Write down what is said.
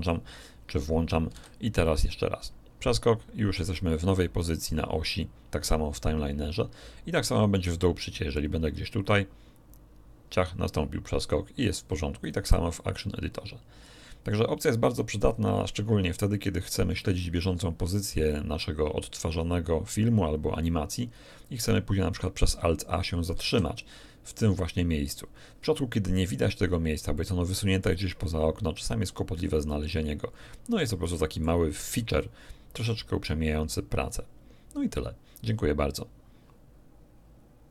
czy włączam i teraz jeszcze raz. Przeskok i już jesteśmy w nowej pozycji na osi, tak samo w timelinerze i tak samo będzie w dół przycie, jeżeli będę gdzieś tutaj, ciach, nastąpił przeskok i jest w porządku i tak samo w Action Editorze. Także opcja jest bardzo przydatna, szczególnie wtedy, kiedy chcemy śledzić bieżącą pozycję naszego odtwarzanego filmu albo animacji i chcemy później na przykład przez Alt-A się zatrzymać w tym właśnie miejscu. W przypadku, kiedy nie widać tego miejsca, bo jest ono wysunięte gdzieś poza okno, czasami jest kłopotliwe znalezienie go. No jest to po prostu taki mały feature, troszeczkę uprzedniający pracę. No i tyle. Dziękuję bardzo.